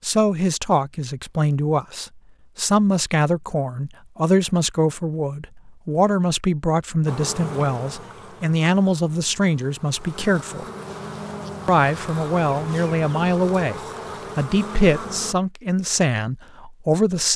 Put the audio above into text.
So his talk is explained to us. Some must gather corn, others must go for wood, water must be brought from the distant wells, and the animals of the strangers must be cared for. Arrived from a well nearly a mile away, a deep pit sunk in the sand over the